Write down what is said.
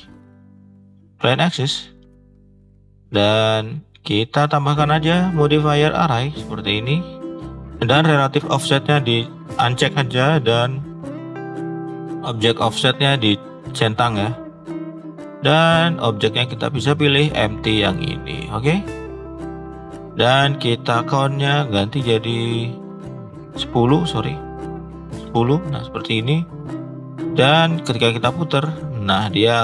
plain axis. Dan kita tambahkan aja modifier array seperti ini. Dan relative offsetnya di uncheck aja, dan object offsetnya dicentang ya. Dan objeknya kita bisa pilih empty yang ini, oke? Dan kita countnya ganti jadi 10, nah seperti ini. Dan ketika kita putar, nah dia